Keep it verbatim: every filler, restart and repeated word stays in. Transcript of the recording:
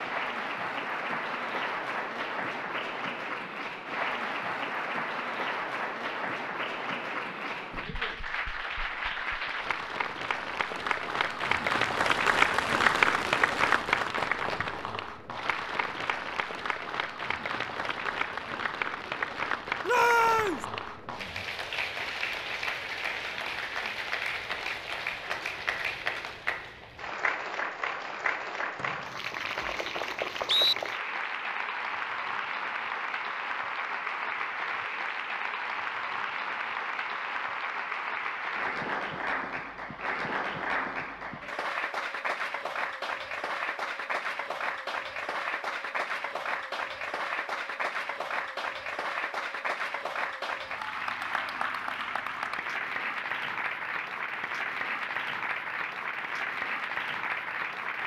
(no speech)